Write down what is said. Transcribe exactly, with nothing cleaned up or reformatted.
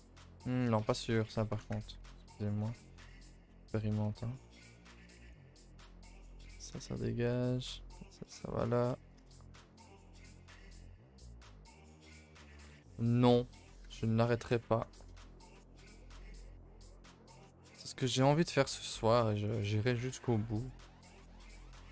Hmm, non, pas sûr, ça par contre. Excusez-moi. Expérimente. Hein. Ça, ça dégage. Ça, ça va là. Non, je ne l'arrêterai pas. C'est ce que j'ai envie de faire ce soir et j'irai jusqu'au bout.